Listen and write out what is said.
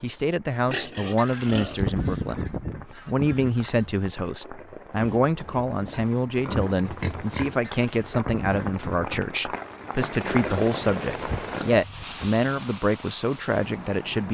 He stayed at the house of one of the ministers in Brooklyn. One evening he said to his host, "I am going to call on Samuel J. Tilden and see if I can't get something out of him for our church, just to treat the whole subject." Yet, the manner of the break was so tragic that it should be